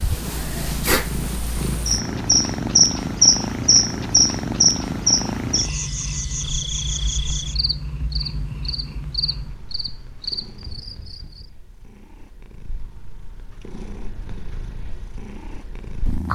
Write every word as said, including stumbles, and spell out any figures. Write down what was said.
(no speech)